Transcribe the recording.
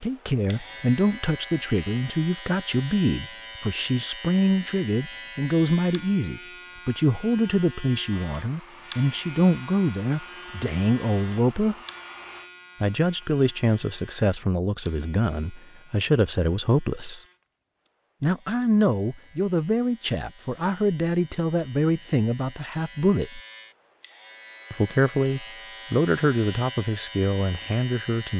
Take care and don't touch the trigger until you've got your bead, for she's spring-triggered and goes mighty easy. But you hold her to the place you want her, and if she don't go there, dang old Roper. I judged Billy's chance of success from the looks of his gun. I should have said it was hopeless. Now I know you're the very chap, for I heard Daddy tell that very thing about the half-bullet. Carefully, loaded her to the top of his skill and handed her to